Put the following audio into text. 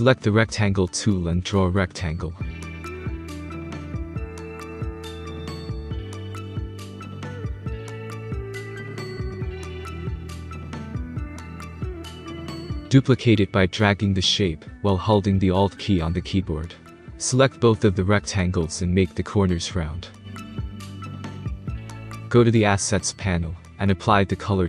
Select the rectangle tool and draw a rectangle. Duplicate it by dragging the shape while holding the Alt key on the keyboard. Select both of the rectangles and make the corners round. Go to the Assets panel and apply the color